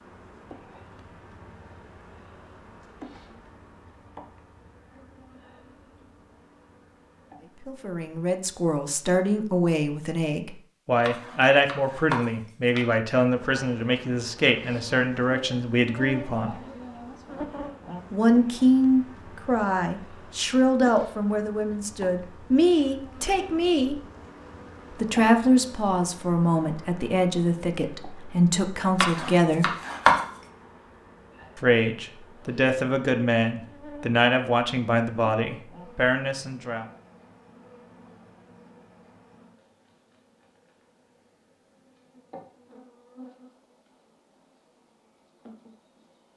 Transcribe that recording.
Pilfering red squirrel starting away with an egg. Why, I'd act more prudently, maybe by telling the prisoner to make his escape in a certain direction that we had agreed upon. One keen cry shrilled out from where the women stood. Me! Take me! The travelers paused for a moment at the edge of the thicket and took counsel together. Rage, the death of a good man, the night of watching by the body, barrenness and drought.